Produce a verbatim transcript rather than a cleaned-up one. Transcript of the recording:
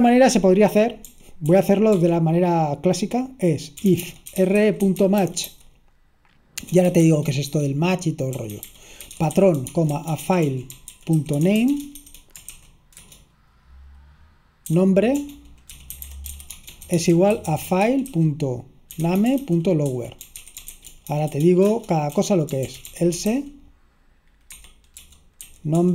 manera se podría hacer, voy a hacerlo de la manera clásica, es if r.match, y ahora te digo qué es esto del match y todo el rollo, patrón, coma, a file.name, nombre es igual a file.name.lower. Ahora te digo cada cosa lo que es, else, nombre